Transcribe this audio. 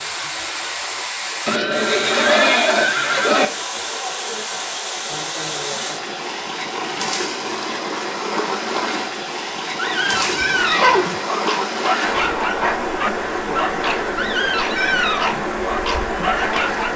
(no speech)